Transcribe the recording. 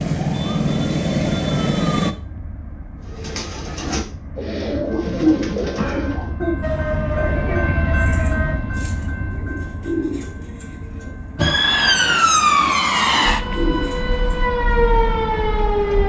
(no speech)